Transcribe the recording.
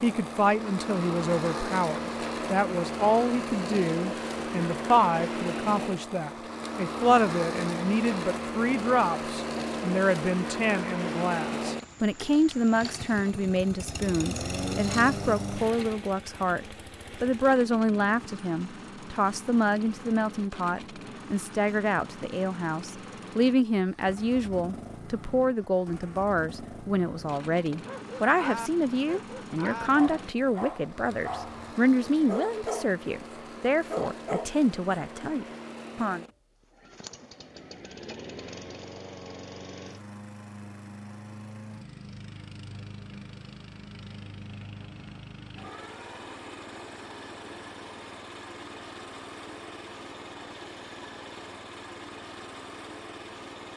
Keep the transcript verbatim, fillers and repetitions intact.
He could fight until he was overpowered. That was all he could do, and the five could accomplish that. A flood of it, and it needed but three drops, and there had been ten in the glass. When it came to the mug's turn to be made into spoons, it half broke poor little Gluck's heart. But the brothers only laughed at him, tossed the mug into the melting pot, and staggered out to the alehouse, leaving him, as usual, to pour the gold into bars when it was all ready. What I have seen of you, and your conduct to your wicked brothers, renders me willing to serve you. Therefore, attend to what I tell you. On.